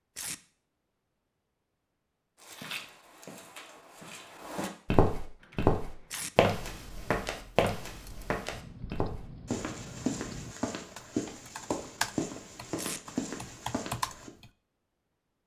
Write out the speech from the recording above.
(no speech)